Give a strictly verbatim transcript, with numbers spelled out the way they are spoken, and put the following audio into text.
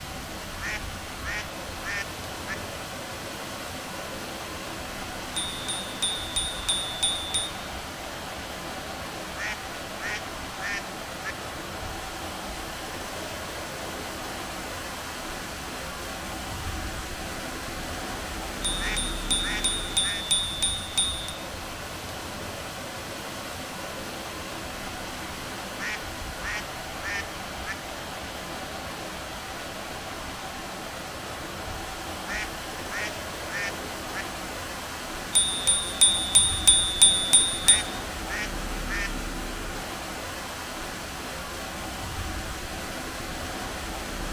(no speech)